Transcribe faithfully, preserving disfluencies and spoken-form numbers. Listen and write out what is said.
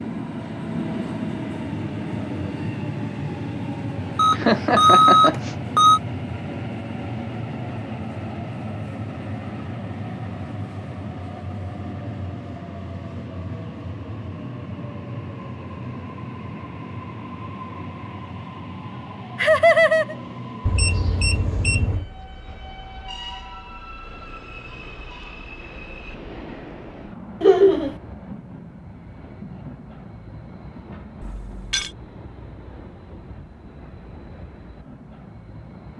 (no speech)